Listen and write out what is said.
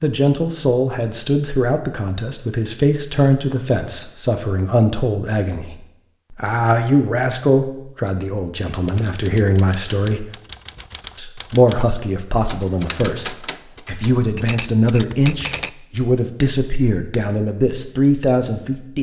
The gentle soul had stood throughout the contest with his face turned to the fence, suffering untold agony. "Ah, you rascal!" cried the old gentleman after hearing my story, more husky if possible than the first. "If you had advanced another inch, you would have disappeared down an abyss 3,000 feet deep.